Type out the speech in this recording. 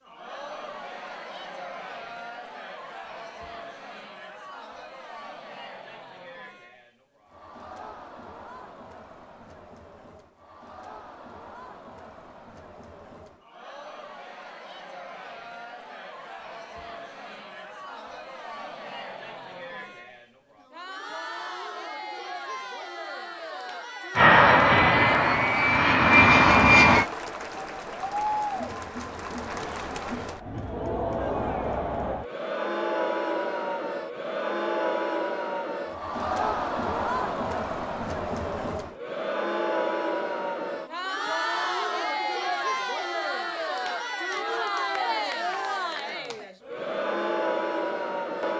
(no speech)